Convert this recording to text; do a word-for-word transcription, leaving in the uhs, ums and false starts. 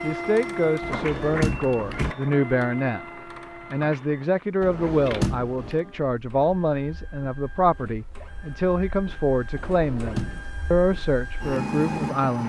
The estate goes to Sir Bernard Gore, the new baronet, and as the executor of the will, I will take charge of all monies and of the property until he comes forward to claim them. Thorough search for a group of islanders